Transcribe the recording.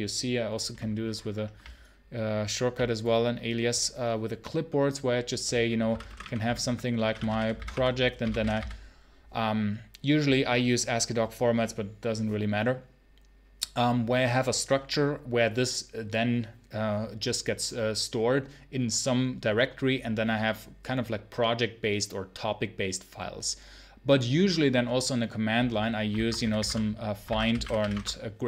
You see, I also can do this with a shortcut as well, an alias with the clipboards, where I just say, you know, can have something like my project, and then I usually I use ASCII-Doc formats, but it doesn't really matter. Where I have a structure where this then just gets stored in some directory, and then I have kind of like project-based or topic-based files. But usually then also in the command line I use, you know, some find and